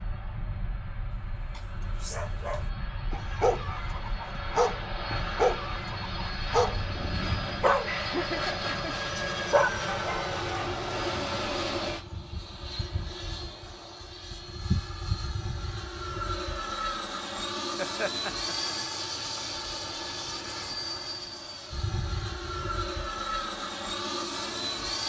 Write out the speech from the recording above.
(no speech)